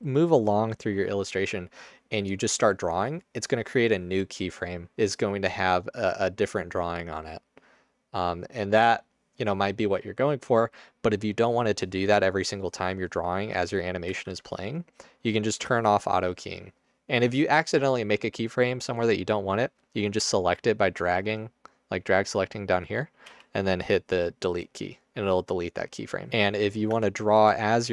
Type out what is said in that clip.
move along through your illustration and you just start drawing, it's going to create a new keyframe. It's going to have a different drawing on it. And that, you know, might be what you're going for, but if you don't want it to do that every single time you're drawing as your animation is playing, you can just turn off auto keying. And if you accidentally make a keyframe somewhere that you don't want it, you can just select it by dragging, like drag selecting down here, and then hit the delete key, and it'll delete that keyframe. And if you want to draw as